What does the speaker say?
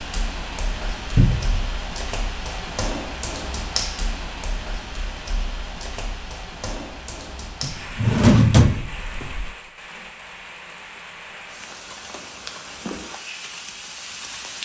(no speech)